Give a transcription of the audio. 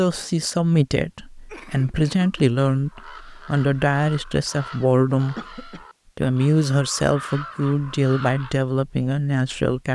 So she submitted and presently learned under dire stress of boredom to amuse herself a good deal by developing a natural